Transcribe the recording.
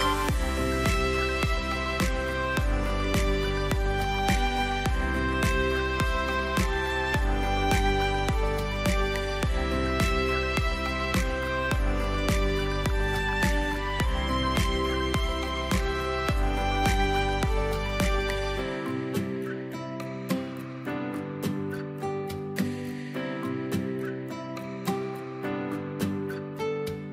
(no speech)